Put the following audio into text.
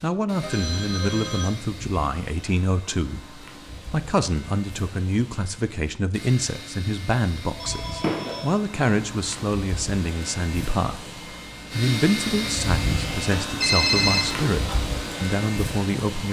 Now one afternoon in the middle of the month of July 1802, my cousin undertook a new classification of the insects in his bandboxes. While the carriage was slowly ascending the sandy path, an invincible sadness possessed itself of my spirit, and down before the opening